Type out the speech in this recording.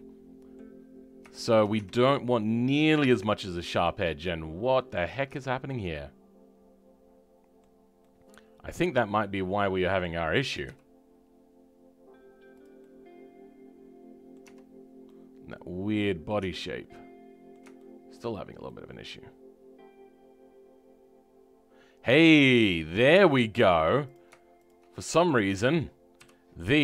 So we don't want nearly as much as a sharp edge. And what the heck is happening here? I think that might be why we are having our issue. That weird body shape. Still having a little bit of an issue. Hey, there we go. For some reason,